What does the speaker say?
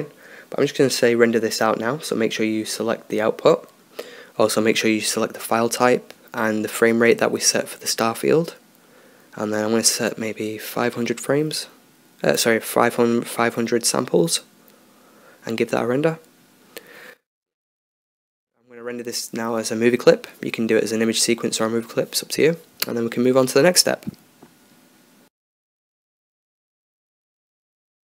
But I'm just going to say render this out now, so make sure you select the output. Also make sure you select the file type and the frame rate that we set for the star field. And then I'm going to set maybe 500 frames, 500 samples, and give that a render. I'm going to render this now as a movie clip. You can do it as an image sequence or a movie clip, it's up to you. And then we can move on to the next step.